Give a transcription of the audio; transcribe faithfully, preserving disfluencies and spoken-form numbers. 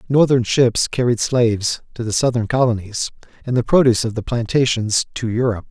Northern ships carried slaves to the southern colonies, and the produce of the plantations to Europe.